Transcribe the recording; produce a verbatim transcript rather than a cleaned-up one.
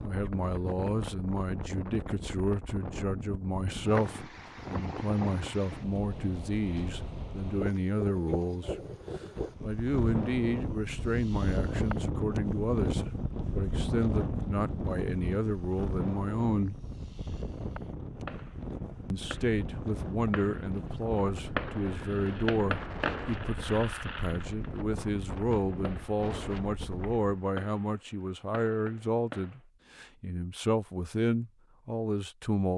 I had my laws and my judicature to judge of myself and apply myself more to these than to any other rules. I do indeed restrain my actions according to others, but extend them not by any other rule than my own. In state with wonder and applause to his very door, he puts off the pageant with his robe and falls so much the lower by how much he was higher exalted. In himself within, all is tumult.